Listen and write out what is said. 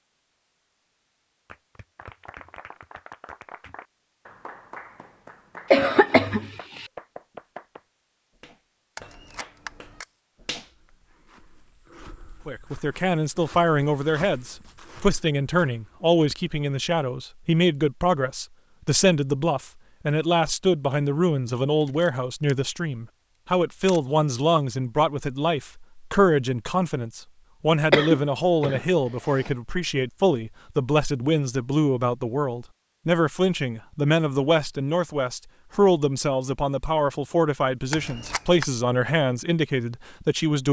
Quick, with their cannon still firing over their heads. Twisting and turning, always keeping in the shadows, he made good progress, descended the bluff, and at last stood behind the ruins of an old warehouse near the stream. How it filled one's lungs and brought with it life, courage and confidence! One had to live in a hole in a hill before he could appreciate fully the blessed winds that blew about the world. Never flinching, the men of the west and northwest hurled themselves upon the powerful fortified positions. Places on her hands indicated that she was doing